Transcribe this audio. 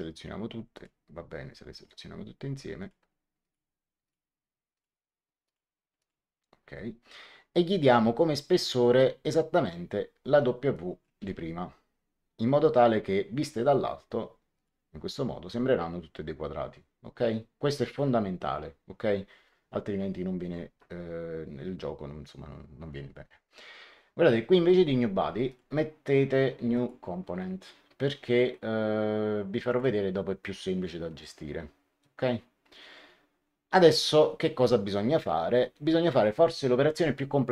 selezioniamo tutte, va bene se le selezioniamo tutte insieme, ok, e gli diamo come spessore esattamente la W di prima, in modo tale che viste dall'alto, in questo modo, sembreranno tutte dei quadrati, ok? Questo è fondamentale, ok? Altrimenti non viene, il gioco, insomma, non viene bene. Guardate, qui invece di new body mettete new component, perché vi farò vedere dopo, è più semplice da gestire, ok? Adesso che cosa bisogna fare? Bisogna fare forse l'operazione più complessa